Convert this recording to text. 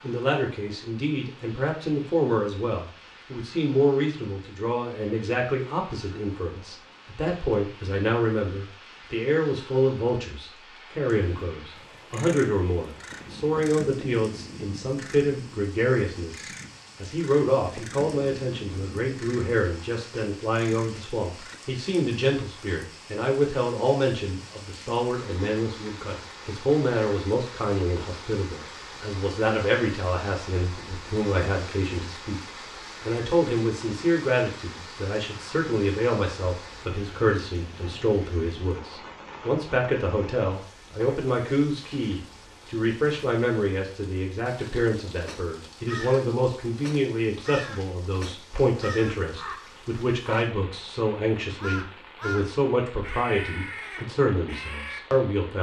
In the latter case, indeed, and perhaps in the former as well, it would seem more reasonable to draw an exactly opposite inference. At that point, as I now remember, the air was full of vultures, carrion crows, 100 or more, soaring over the fields in some fit of gregariousness. As he rode off, he called my attention to a great blue heron just then flying over the swamp. He seemed a gentle spirit, and I withheld all mention of the stalwart and manless woodcutter. His whole manner was most kindly and hospitable, as was that of every Tallahassean with whom I had occasion to speak, and I told him with sincere gratitude that I should certainly avail myself of his courtesy and stroll through his woods. Once back at the hotel, I opened my Coues key to refresh my memory as to the exact appearance of that bird. It is one of the most conveniently accessible of those points of interest with which guidebooks so anxiously and with so much propriety concern themselves. Our wheel